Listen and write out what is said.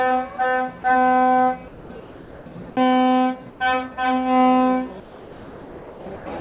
(no speech)